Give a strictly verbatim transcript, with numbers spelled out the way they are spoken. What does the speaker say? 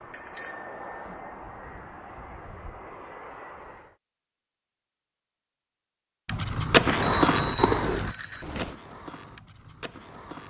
(no speech)